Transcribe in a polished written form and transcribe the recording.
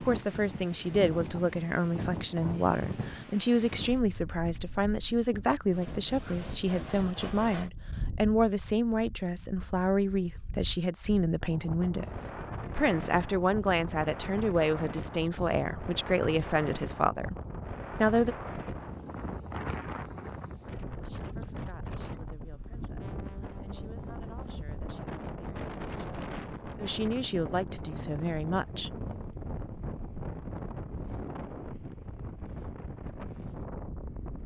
Of course, the first thing she did was to look at her own reflection in the water, and she was extremely surprised to find that she was exactly like the shepherds she had so much admired, and wore the same white dress and flowery wreath that she had seen in the painted windows. The prince, after one glance at it, turned away with a disdainful air, which greatly offended his father. Now, though she never forgot that she was a real princess, and she was not at all sure that she ought to marry a shepherd, though she knew she would like to do so very much.